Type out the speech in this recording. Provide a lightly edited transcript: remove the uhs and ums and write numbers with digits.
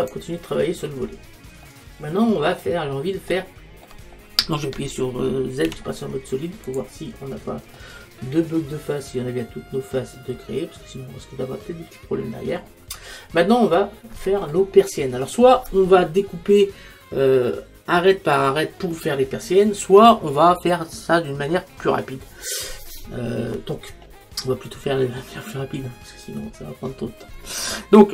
On va continuer de travailler sur le volet. Maintenant, on va faire, j'ai envie de faire... Non, je vais appuyer sur Z, je passe en mode solide pour voir si on n'a pas de bug de face, si on a bien toutes nos faces de créer, parce que sinon on risque d'avoir peut-être des petits problèmes derrière. Maintenant, on va faire nos persiennes. Alors, soit on va découper arête par arête pour faire les persiennes, soit on va faire ça d'une manière plus rapide. Donc, on va plutôt faire les manières plus rapides, parce que sinon ça va prendre trop de temps. Donc,